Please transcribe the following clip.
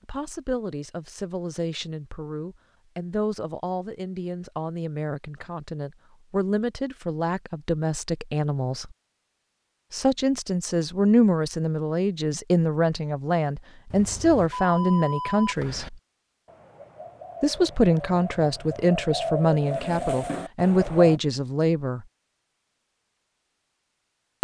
The possibilities of civilization in Peru and those of all the Indians on the American continent were limited for lack of domestic animals. Such instances were numerous in the Middle Ages in the renting of land, and still are found in many countries. This was put in contrast with interest for money and capital, and with wages of labor.